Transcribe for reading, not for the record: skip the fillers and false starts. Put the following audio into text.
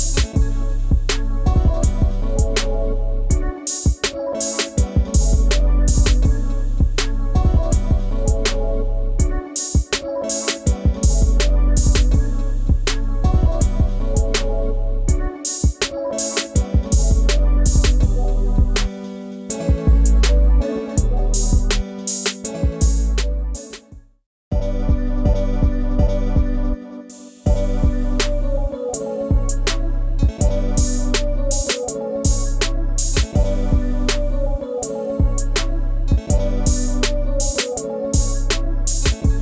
(no speech)